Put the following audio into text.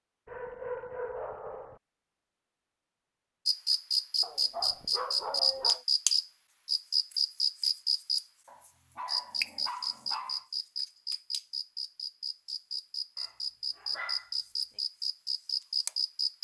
(no speech)